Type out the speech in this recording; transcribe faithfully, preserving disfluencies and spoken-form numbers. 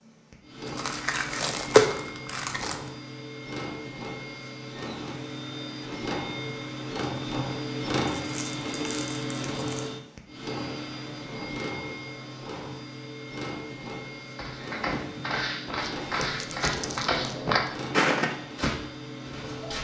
(no speech)